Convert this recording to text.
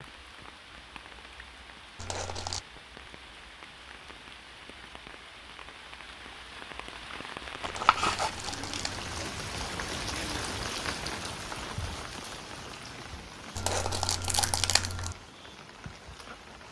(no speech)